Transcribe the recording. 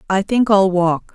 I think I'll walk.